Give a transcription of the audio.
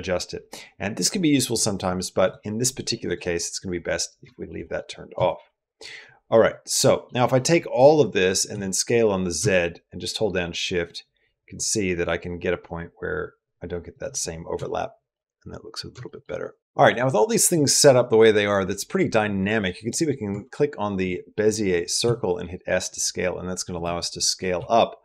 adjust it. And this can be useful sometimes, but in this particular case, it's going to be best if we leave that turned off. All right, so now if I take all of this and then scale on the Z and just hold down Shift, you can see that I can get a point where I don't get that same overlap, and that looks a little bit better. All right, now with all these things set up the way they are, that's pretty dynamic. You can see we can click on the Bezier circle and hit S to scale, and that's going to allow us to scale up